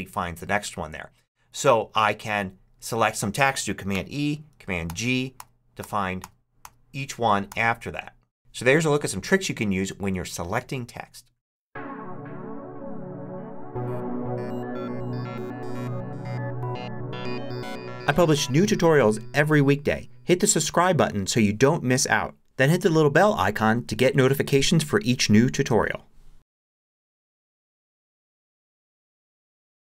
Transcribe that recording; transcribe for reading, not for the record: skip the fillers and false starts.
It finds the next one there. So I can select some text, do Command E, Command G to find each one after that. So there's a look at some tricks you can use when you're selecting text. I publish new tutorials every weekday. Hit the subscribe button so you don't miss out. Then hit the little bell icon to get notifications for each new tutorial.